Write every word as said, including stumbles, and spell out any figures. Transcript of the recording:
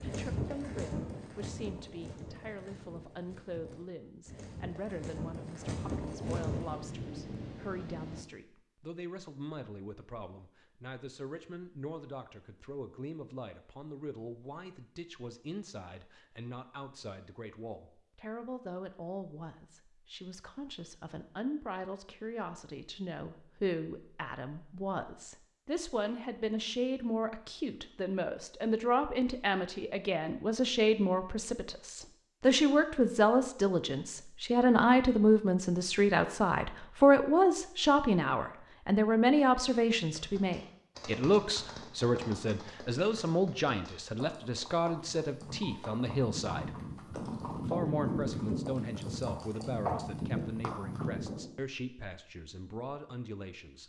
took from the brim, which seemed to be entirely full of unclothed limbs, and redder than one of Mister Hopkins' boiled lobsters, hurried down the street. Though they wrestled mightily with the problem, neither Sir Richmond nor the doctor could throw a gleam of light upon the riddle why the ditch was inside and not outside the great wall. Terrible though it all was, she was conscious of an unbridled curiosity to know who Adam was. This one had been a shade more acute than most, and the drop into amity again was a shade more precipitous. Though she worked with zealous diligence, she had an eye to the movements in the street outside, for it was shopping hour, and there were many observations to be made. It looks, Sir Richmond said, as though some old giantess had left a discarded set of teeth on the hillside. Far more impressive than Stonehenge itself were the barrows that capped the neighboring crests, their sheep pastures and broad undulations,